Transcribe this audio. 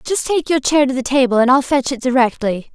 Just take your chair to the table and I'll fetch it directly.